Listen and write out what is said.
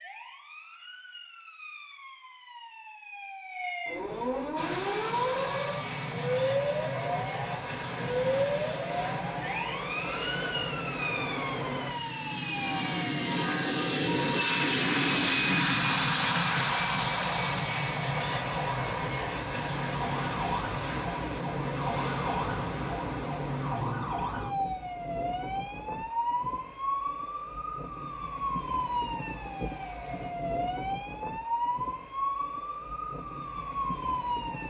(no speech)